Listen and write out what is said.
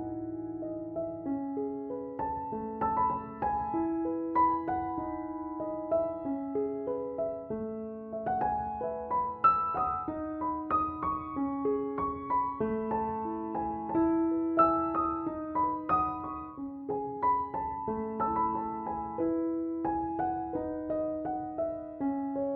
(no speech)